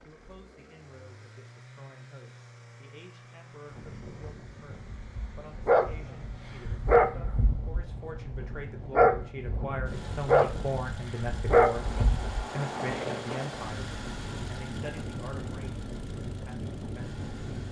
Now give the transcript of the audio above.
To oppose the inroads of this destroying host, the aged emperor took the field in turn, but on this occasion, either his conduct or his fortune betrayed the glory which he had acquired in so many foreign and domestic wars, demonstrating that the empire, having studied the art of reign,